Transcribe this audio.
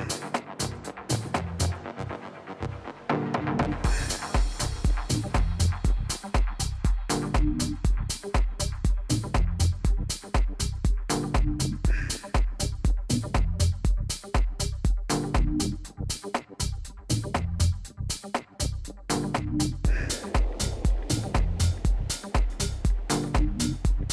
(no speech)